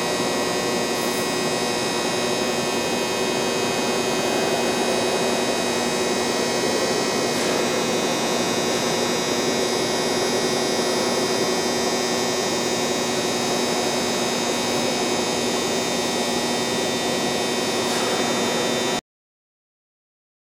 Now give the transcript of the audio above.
(no speech)